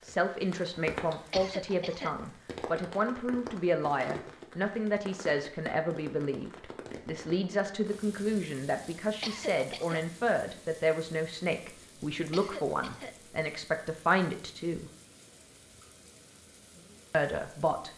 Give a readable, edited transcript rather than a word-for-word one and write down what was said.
Self-interest may prompt falsity of the tongue, but if one prove to be a liar, nothing that he says can ever be believed. This leads us to the conclusion that because she said or inferred that there was no snake, we should look for one, and expect to find it too. Murder, bot.